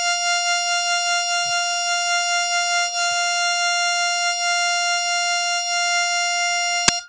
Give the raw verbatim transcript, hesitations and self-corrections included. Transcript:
(no speech)